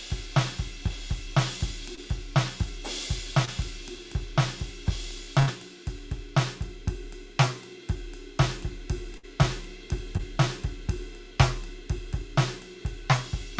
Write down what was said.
(no speech)